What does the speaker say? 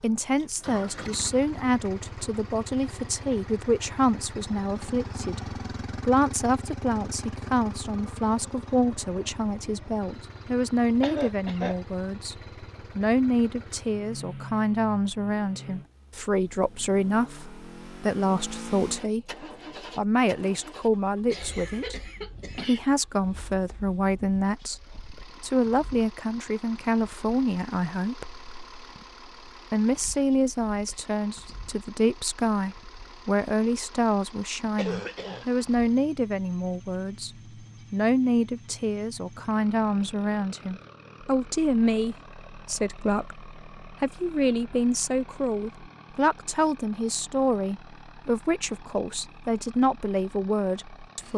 Intense thirst was soon added to the bodily fatigue with which Hans was now afflicted. Glance after glance he cast on the flask of water which hung at his belt. There was no need of any more words, no need of tears or kind arms around him. 3 drops are enough, at last thought he. I may at least cool my lips with it. He has gone further away than that, to a lovelier country than California, I hope. And Miss Celia's eyes turned to the deep sky, where early stars were shining. There was no need of any more words, no need of tears or kind arms around him. "Oh dear me," said Gluck. "Have you really been so cruel?" Gluck told them his story, of which, of course, they did not believe a word.